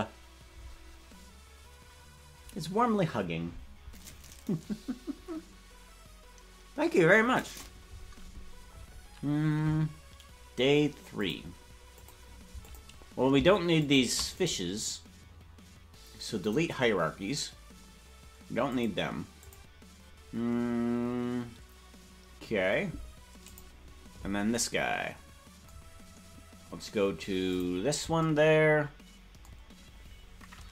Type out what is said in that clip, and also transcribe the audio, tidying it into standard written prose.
is warmly hugging. Thank you very much. Day 3. Well, we don't need these fishes, so delete hierarchies. We don't need them. Okay. And then this guy. Let's go to this one there.